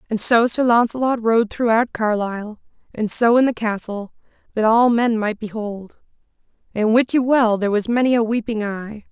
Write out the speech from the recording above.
And so Sir Launcelot rode throughout Carlisle, and so in the castle, that all men might behold. And wit you well there was many a weeping eye,